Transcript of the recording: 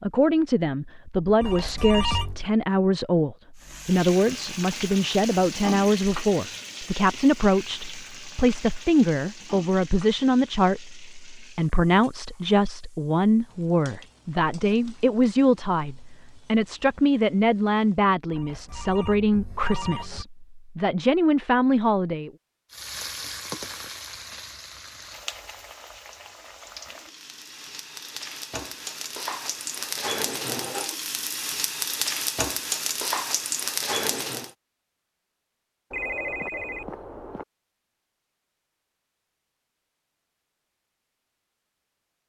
According to them, the blood was scarce 10 hours old. In other words, must have been shed about 10 hours before. The captain approached, placed a finger over a position on the chart, and pronounced just one word. That day, it was Yuletide, and it struck me that Ned Land badly missed celebrating Christmas. That genuine family holiday.